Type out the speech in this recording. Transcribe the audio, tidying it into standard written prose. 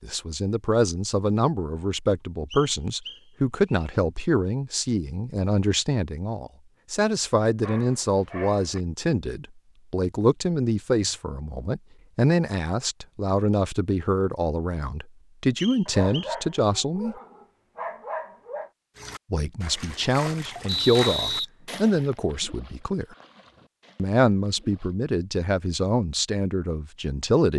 This was in the presence of a number of respectable persons who could not help hearing, seeing, and understanding all. Satisfied that an insult was intended, Blake looked him in the face for a moment, and then asked, loud enough to be heard all around, "Did you intend to jostle me?" Blake must be challenged and killed off, and then the course would be clear. Man must be permitted to have his own standard of gentility.